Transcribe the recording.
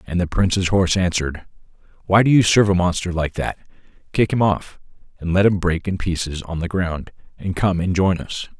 And the prince's horse answered, "Why do you serve a monster like that? Kick him off, and let him break in pieces on the ground, and come and join us."